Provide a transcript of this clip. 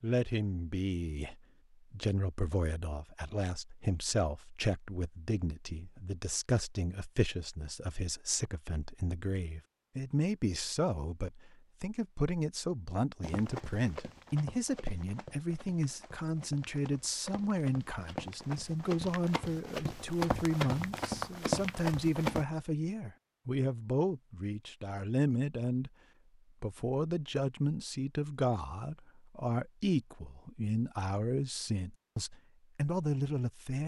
"Let him be." General Pervoyedov at last himself checked with dignity the disgusting officiousness of his sycophant in the grave. "It may be so, but think of putting it so bluntly into print. In his opinion, everything is concentrated somewhere in consciousness and goes on for 2 or 3 months, sometimes even for half a year. We have both reached our limit, and before the judgment seat of God are equal in our sins. And all their little affairs